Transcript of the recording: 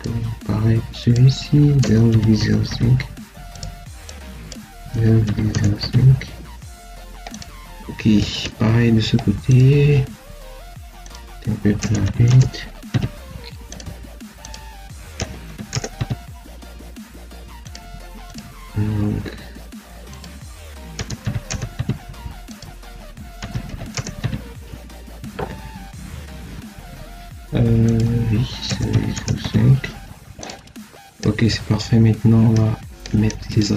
Pareil pour celui-ci, verrou visé en 5. Verrou visé en 5. Ok, pareil de ce côté. Un peu plus vite. Donc, oui, c'est 5. Ok, c'est parfait. Maintenant, on va mettre les